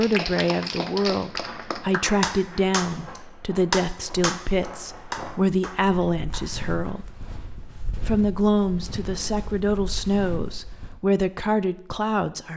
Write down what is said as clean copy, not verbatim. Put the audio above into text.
vertebrae of the world, I tracked it down to the death-stilled pits where the avalanche is hurled. From the gloams to the sacerdotal snows where the carded clouds are